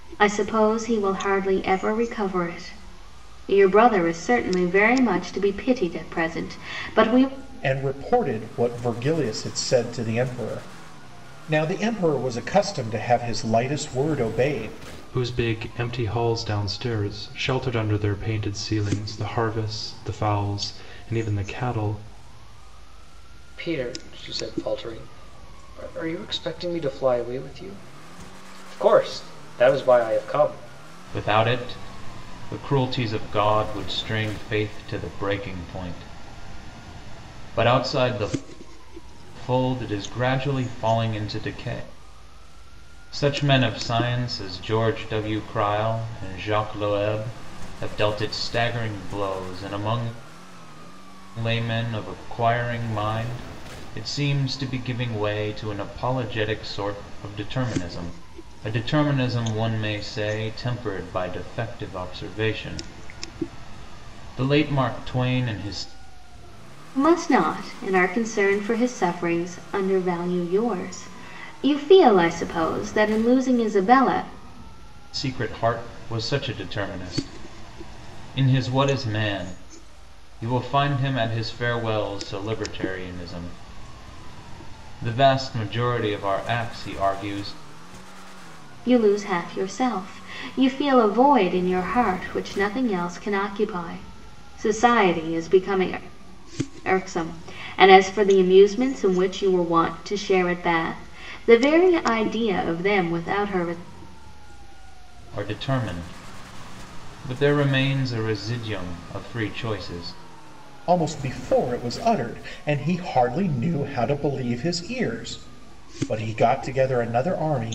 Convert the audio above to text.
I suppose he will hardly ever recover it. Your brother is certainly very much to be pitied at present, but we..." and reported what Virgilius had said to the emperor. Now the emperor was accustomed to have his lightest word obeyed. Whose big, empty halls downstairs, sheltered under their painted ceilings, the harvests, the fowls, and even the cattle. "Peter," she said, faltering, "are you expecting me to fly away with you?" "Of course, that is why I have come." "Without it, the cruelties of God would strain faith to the breaking point. But outside the fold it is gradually falling into decay. Such men of science as George W. Crile and Jacques Loeb have dealt it staggering blows, and among laymen of acquiring mind it seems to be giving way to an apologetic sort of determinism, a determinism, one may say, tempered by defective observation. The late Mark Twain and his..." "You must not, in our concern for his sufferings, undervalue yours. You feel, I suppose, that in losing Isabella..." "Secret heart was such a determinist. In his What is Man, you will find him at his farewells to libertarianism. The vast majority of our acts," he argues, "you lose half yourself. You feel a void in your heart which nothing else can occupy. Society is becoming irksome, and as for the amusements in which you were wont to share at Bath, the very idea of them without her..." "are determined. But there remains a residuum of free choices." Almost before it was uttered, and he hardly knew how to believe his ears. But he got together another army